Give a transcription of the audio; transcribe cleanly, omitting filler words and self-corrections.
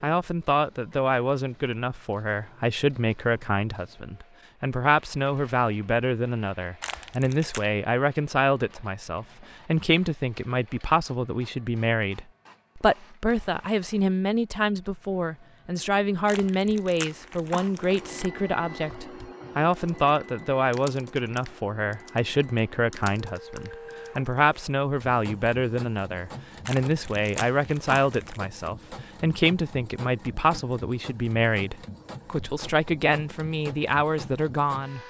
I often thought that though I wasn't good enough for her, I should make her a kind husband, and perhaps know her value better than another, and in this way I reconciled it to myself, and came to think it might be possible that we should be married. But, Bertha, I have seen him many times before, and striving hard in many ways for one great sacred object. I often thought that though I wasn't good enough for her, I should make her a kind husband, and perhaps know her value better than another, and in this way I reconciled it to myself, and came to think it might be possible that we should be married. Which will strike again for me the hours that are gone,